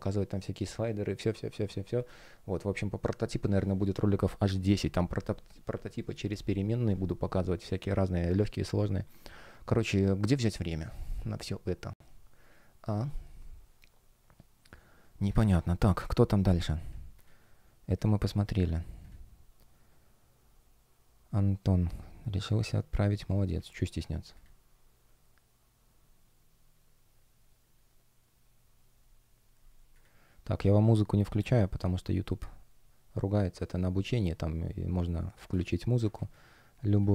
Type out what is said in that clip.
показывать там всякие слайдеры, все. Вот, в общем, по прототипу, наверное, будет роликов аж 10. Там прототипы через переменные буду показывать, всякие разные, легкие, сложные. Короче, где взять время на все это? Непонятно. Так, кто там дальше? Это мы посмотрели. Антон решился отправить, молодец, чего стесняться. Так, я вам музыку не включаю, потому что YouTube ругается, это на обучение, там можно включить музыку любую.